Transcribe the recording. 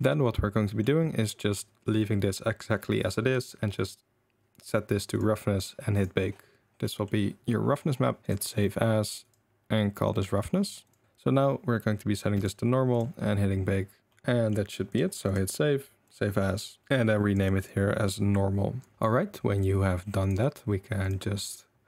Then what we're going to be doing is just leaving this exactly as it is and just set this to roughness and hit bake. This will be your roughness map. Hit save as and call this roughness. So now we're going to be setting this to normal and hitting bake. And that should be it. So hit save, save as, and then rename it here as normal. All right, when you have done that, we can just